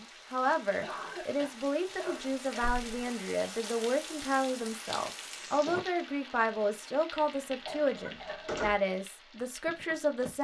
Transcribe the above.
However, it is believed that the Jews of Alexandria did the work entirely themselves. Although their Greek Bible is still called the Septuagint, that is, the scriptures of the